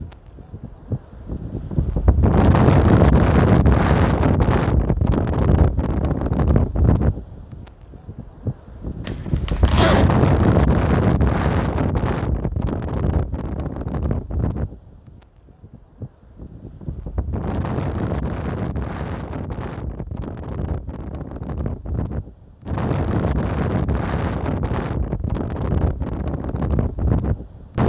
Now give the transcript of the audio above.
(no speech)